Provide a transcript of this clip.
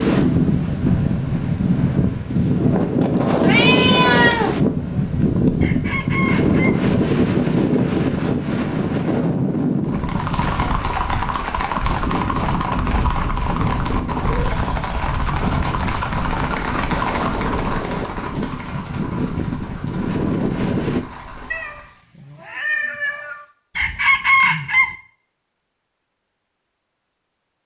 (no speech)